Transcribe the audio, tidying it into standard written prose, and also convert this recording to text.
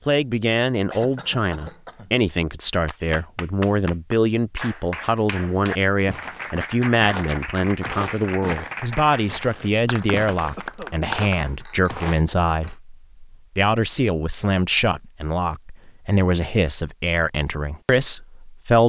Plague began in old China. Anything could start there, with more than 1 billion people huddled in one area and a few madmen planning to conquer the world. His body struck the edge of the airlock, and a hand jerked him inside. The outer seal was slammed shut and locked, and there was a hiss of air entering. Chris fell